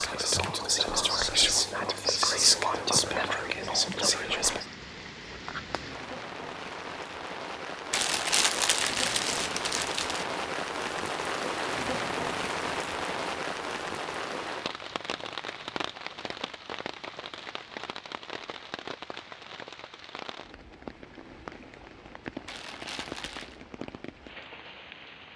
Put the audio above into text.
(no speech)